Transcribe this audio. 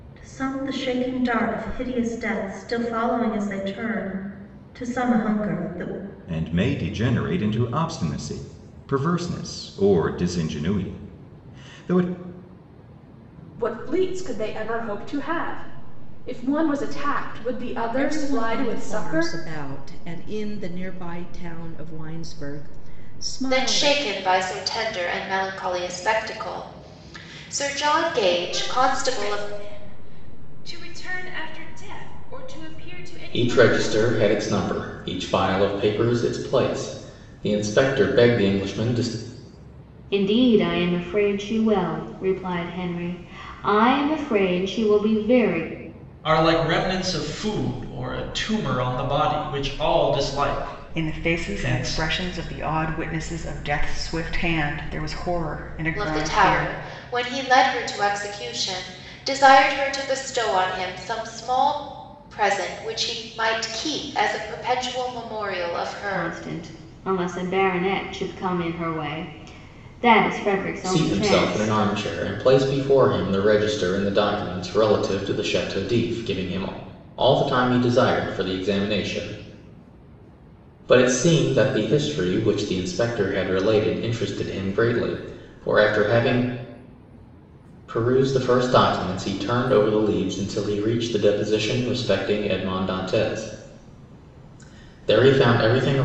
To some the shaking dart of hideous death still following as they turn, to some a hunger and may degenerate into obstinacy, perverseness, or disingenuity. What fleets could they ever hope to have? If one was attacked, would the others fly with succor? About and in the nearby town of Weinsberg, then shaken by so tender and melancholy a spectacle, Sir John Gage, constable of to return after death, or to appear to any. Each register had its number, each file of papers its place. The inspector begged the Englishman to. Indeed, I am afraid she will, replied Henry. I am afraid she will be very. Are like remnants of food or a tumor on the body, which all dislike. In the faces and expressions of the awed witnesses of death's swift hand, there was horror and a growing fear. Of the tower, when he led her to execution, desired her to bestow on him some small present which he might keep as a perpetual memorial of her. Constant, unless a baronet should come in her way. That is Frederick's own chance. Seat himself in an armchair and place before him the register and the documents relative to the Chateau d'If, giving him all the time he desired for the examination. But it seemed that the history which the inspector had related interested him greatly, for after having perused the first documents, he turned over the leaves until he reached the deposition respecting Edmond Dantès. There he found everything